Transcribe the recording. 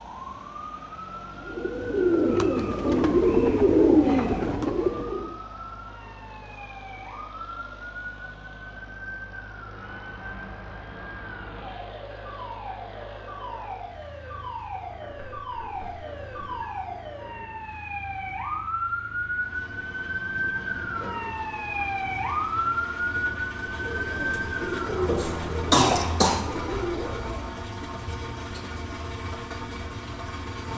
(no speech)